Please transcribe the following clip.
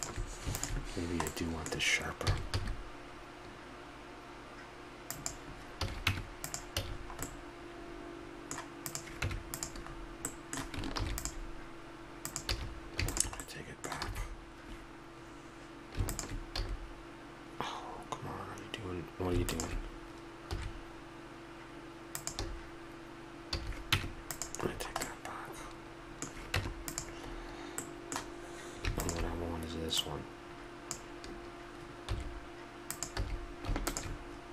Maybe I do want this sharper. Take it back. Oh, come on, what are you doing? What are you doing? I'm gonna take that back. And what I want is this one.